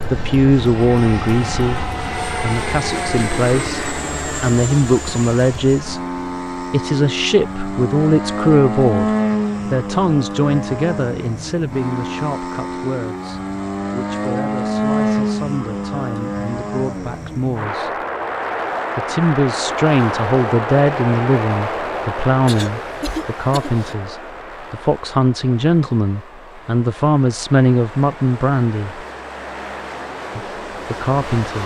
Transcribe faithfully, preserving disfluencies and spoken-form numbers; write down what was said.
The pews are worn and greasy, and the cassocks in place, and the hymn books on the ledges. It is a ship with all its crew aboard, their tongues joined together in syllabing the sharp-cut words, which forever slice asunder time and the broad-backed moors. The timbers strain to hold the dead and the living, the ploughmen, the carpenters, the fox-hunting gentlemen, and the farmers smelling of mutton brandy. The carpenters.